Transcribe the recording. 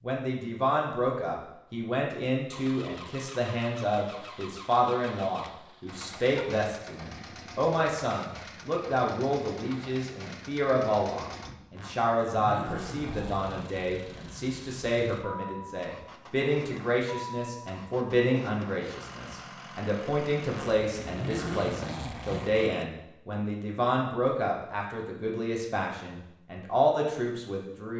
When the divan broke up, he went in to and kissed the hands of his father-in-law, who spake thus to him: O my son, look thou rule the lieges in the fear of Allah. And Shahrazad perceived the dawn of day, and ceased to say her permitted say, bidding to graciousness and forbidding ungraciousness, and appointing to place and displacing, till day end, when the divan broke up after the goodliest fashion, and all the troops withdrew